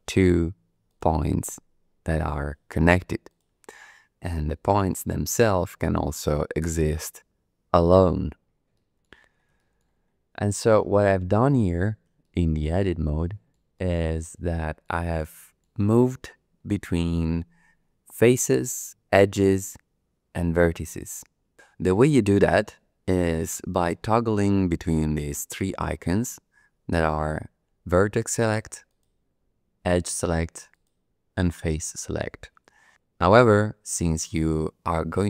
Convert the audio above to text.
two points that are connected. And the points themselves can also exist alone. And so what I've done here in the edit mode is that I have moved between faces, edges, and vertices. The way you do that is by toggling between these three icons that are vertex select, edge select, and face select. However, since you are going